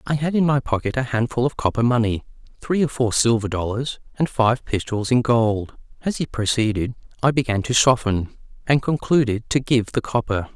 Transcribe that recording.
I had in my pocket a handful of copper money, 3 or 4 silver dollars, and 5 pistols in gold. As he proceeded, I began to soften, and concluded to give the copper.